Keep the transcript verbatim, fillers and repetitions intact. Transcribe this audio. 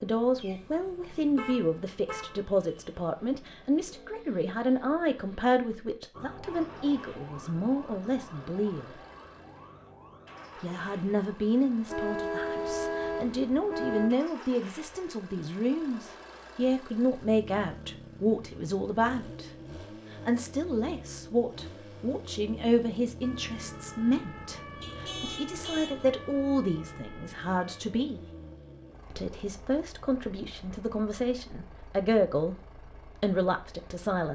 The doors were well within view of the fixed deposits department, and Mister Gregory had an eye compared with which that of an eagle was more or less blear. Pierre had never been in this part of the house, and did not even know of the existence of these rooms. Pierre could not make out what it was all about, and still less what watching over his interests meant. But he decided that all these things had to be. His first contribution to the conversation, a gurgle, and relapsed into silence.